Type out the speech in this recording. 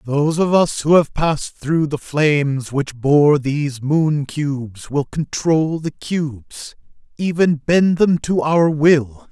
Those of us who have passed through the flames which bore these moon cubes will control the cubes, even bend them to our will.